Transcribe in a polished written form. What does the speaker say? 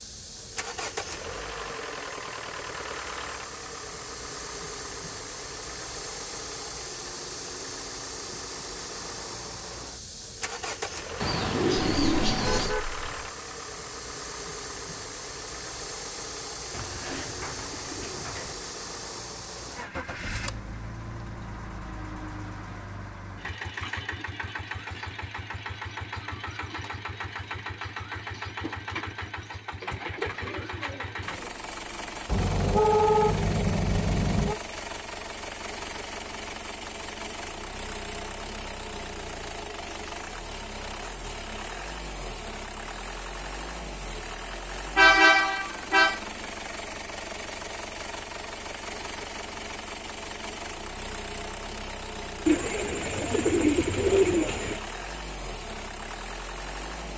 (no speech)